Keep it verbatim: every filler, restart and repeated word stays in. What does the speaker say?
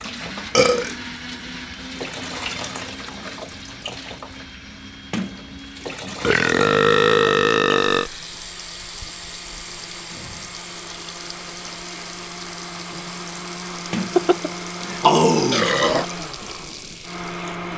Oh!